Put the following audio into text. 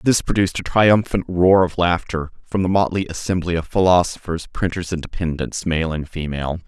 This produced a triumphant roar of laughter from the motley assembly of philosophers, printers, and dependents, male and female.